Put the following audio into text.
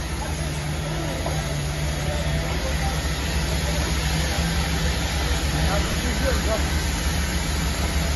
(no speech)